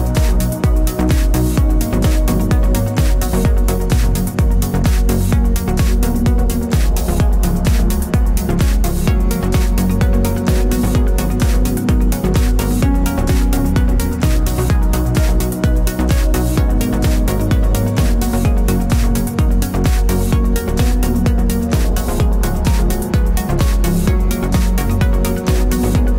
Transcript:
(no speech)